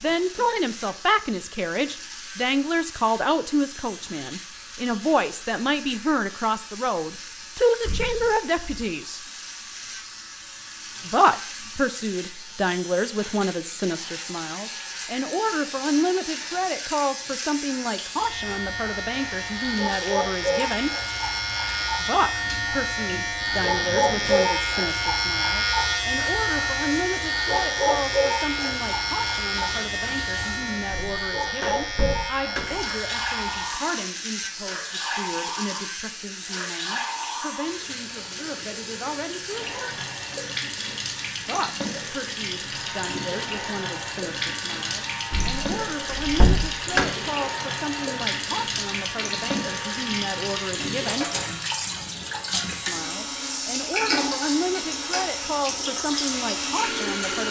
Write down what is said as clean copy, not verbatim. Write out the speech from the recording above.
Then, throwing himself back in his carriage, Danglars called out to his coachman, in a voice that might be heard across the road, "To the Chamber of Deputies!" "But," pursued Danglars with one of his sinister smiles, "an order for unlimited credit calls for something like caution on the part of the banker to whom that order is given." "But," pursued Danglars with one of his sinister smiles, "an order for unlimited credit calls for something like caution on the part of the banker to whom that order is given." "I beg your Excellency's pardon," interposed the steward in a deprecating manner, "preventing to observe that it is already 2 o'clock." "But," pursued Danglars with one of his sinister smiles, "an order for unlimited credit calls for something like caution on the part of the banker to whom that order is given." "An order for unlimited credit calls for something like caution on the part of